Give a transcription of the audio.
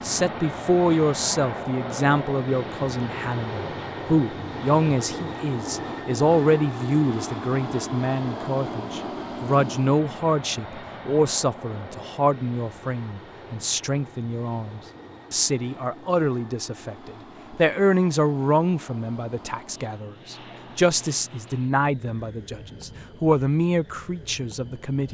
Set before yourself the example of your cousin Hannibal, who, young as he is already viewed as the greatest man in Carthage. Grudge no hardship or suffering to harden your frame and strengthen your arms. The city are utterly disaffected. Their earnings are wrung from them by the tax gatherers. Justice is denied them by the judges, who are the mere creatures of the committee.